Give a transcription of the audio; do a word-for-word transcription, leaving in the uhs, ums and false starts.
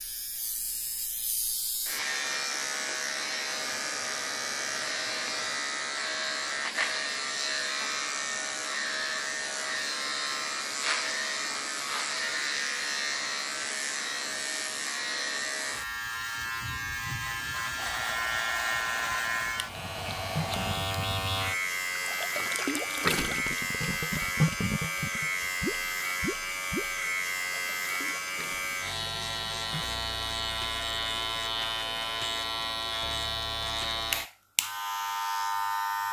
(no speech)